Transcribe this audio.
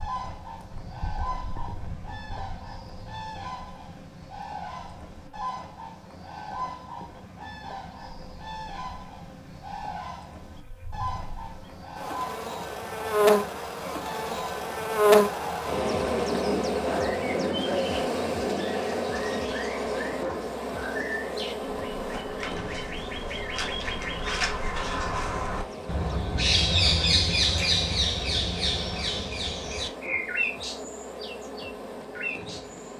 (no speech)